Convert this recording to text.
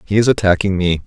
He is attacking me.